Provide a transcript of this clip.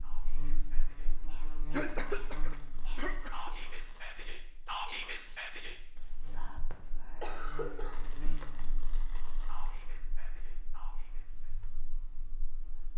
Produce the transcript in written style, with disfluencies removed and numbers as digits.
Subversive.